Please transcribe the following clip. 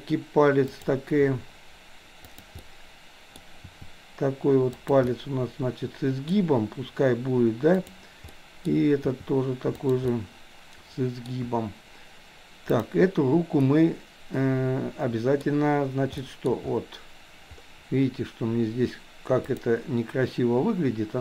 Палец, такой вот палец у нас, значит, с изгибом, пускай будет, да, и этот тоже такой же с изгибом. Так, эту руку мы обязательно, значит, что вот, видите, что мне здесь как это некрасиво выглядит.